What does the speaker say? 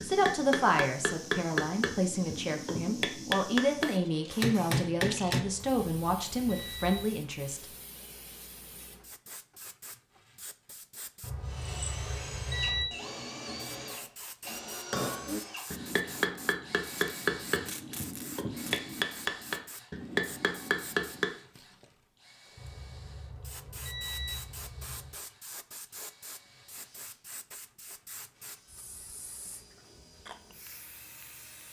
Sit out to the fire, said Caroline, placing a chair for him, while Edith and Amy came round to the other side of the stove and watched him with friendly interest.